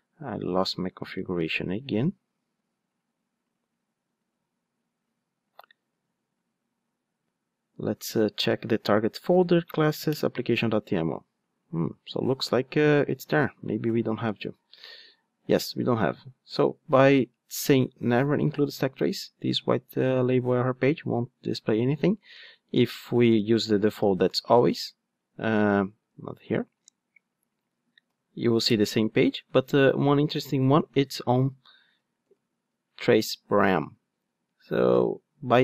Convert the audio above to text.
I lost my configuration again. Let's check the target folder, classes, application.yaml. So looks like it's there. Maybe we don't have to. Yes, we don't have. So by saying never include stack trace, this white label error page won't display anything. If we use the default, that's always, not here, you will see the same page. But one interesting one, it's on trace param. So by